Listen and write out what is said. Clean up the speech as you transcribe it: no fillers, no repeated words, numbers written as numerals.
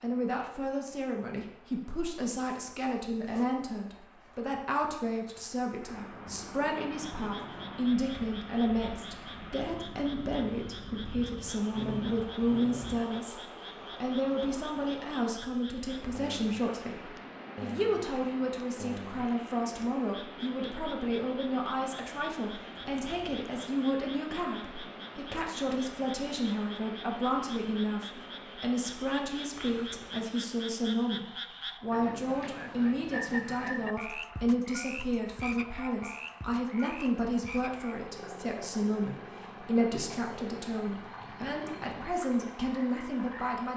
and without further ceremony he pushed aside the skeleton and entered. But that outraged servitor sprang in his path, indignant and amazed. "Dead and buried," repeated Sir Norman with gloomy sternness. "And there will be somebody else coming to take possession shortly. If you were told you were to receive the Crown of France tomorrow, you would probably open your eyes a trifle, and take it as you would a new cap." He cut short his flirtation, however, abruptly enough, and he sprang to his feet as he saw Sir Norman, while George immediately darted off and disappeared from the palace. "I have nothing but his word for it," said Sir Norman, in a distracted tone, "and at present can do nothing but bide my